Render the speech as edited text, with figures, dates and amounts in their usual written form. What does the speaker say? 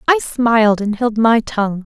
I smiled and held my tongue.